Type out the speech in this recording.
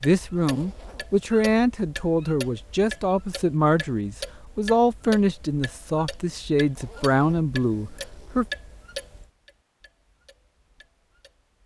This room, which her aunt had told her was just opposite Marjorie's, was all furnished in the softest shades of brown and blue.